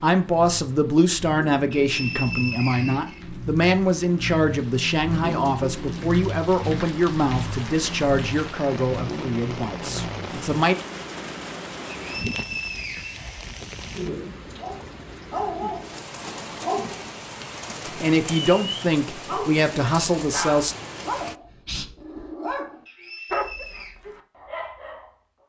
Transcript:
I'm boss of the Blue Star Navigation Company, am I not? The man was in charge of the Shanghai office before you ever opened your mouth to discharge your cargo of free advice. It's a might... And if you don't think we have to hustle to sell...